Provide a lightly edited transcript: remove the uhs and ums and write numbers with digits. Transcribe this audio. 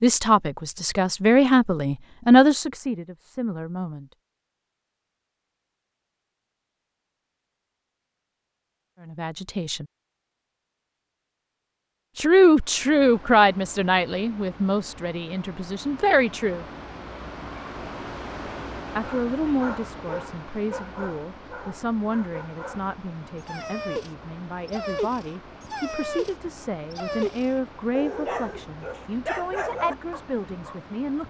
This topic was discussed very happily, and others succeeded of similar moment. Of agitation. "True, true," cried Mr. Knightley, with most ready interposition. "Very true." After a little more discourse in praise of gruel, with some wondering at its not being taken every evening by everybody, he proceeded to say, with an air of grave reflection, "You two go into Edgar's buildings with me and look